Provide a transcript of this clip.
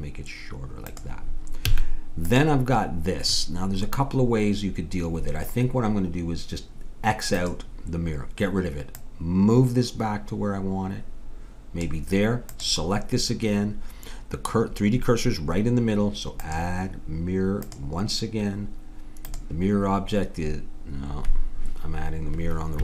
make it shorter like that. Then I've got this. Now there's a couple of ways you could deal with it. I think what I'm going to do is just X out the mirror, get rid of it, move this back to where I want it, maybe there, select this again. The 3D cursor is right in the middle, so add mirror once again. The mirror object is, no, I'm adding the mirror on the